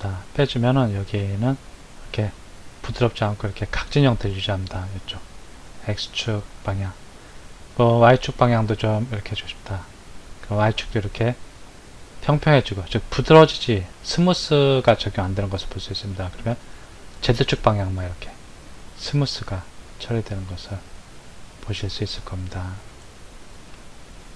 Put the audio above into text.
자, 빼주면은 여기에는 이렇게 부드럽지 않고 이렇게 각진 형태를 유지합니다. 이쪽 X축 방향, Y축 방향도 좀 이렇게 해주고 싶다. Y축도 이렇게 평평해지고, 즉 부드러워지지 스무스가 적용 안 되는 것을 볼 수 있습니다. 그러면 Z축 방향만 이렇게 스무스가 처리되는 것을 보실 수 있을 겁니다.